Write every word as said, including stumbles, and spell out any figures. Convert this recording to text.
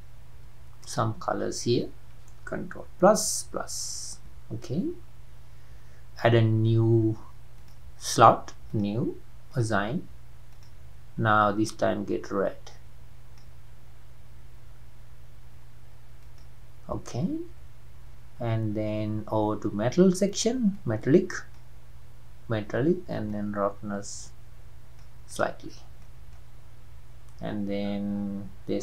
some colors here, control plus plus. Okay, add a new slot, new, assign. Now this time get red. Okay, and then over to metal section, metallic, metallic, and then roughness slightly, and then this